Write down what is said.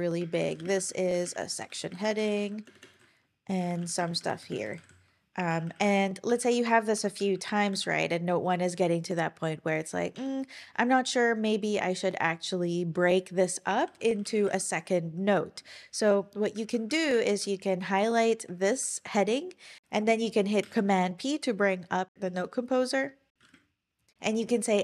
really big. This is a section heading and some stuff here. And let's say you have this a few times, right? And note 1 is getting to that point where it's like, I'm not sure, maybe I should actually break this up into a second note. So what you can do is you can highlight this heading and then you can hit Command P to bring up the note composer. And you can say